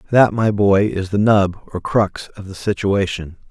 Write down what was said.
That, my boy, is the nub or crux of the situation.